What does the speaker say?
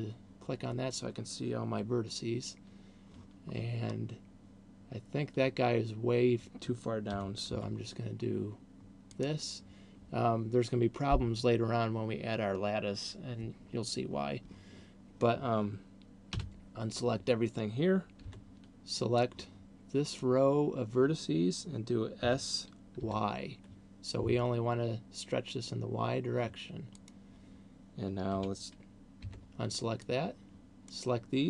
click on that so I can see all my vertices. And I think that guy is way too far down, so I'm just going to do this. There's going to be problems later on when we add our lattice, and you'll see why. But unselect everything here, select this row of vertices and do SY. So we only want to stretch this in the Y direction. And now let's unselect that, select these.